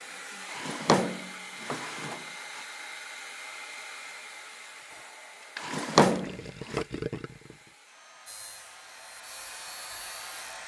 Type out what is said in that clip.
(no speech)